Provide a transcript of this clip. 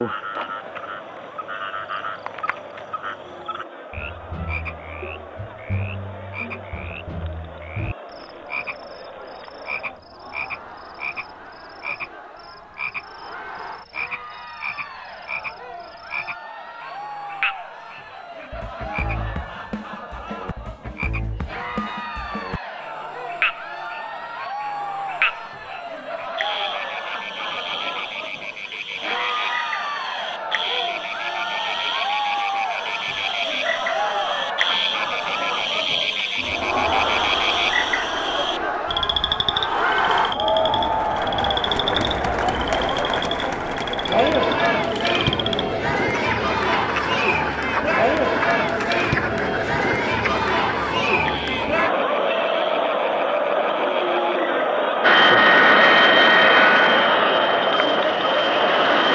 (no speech)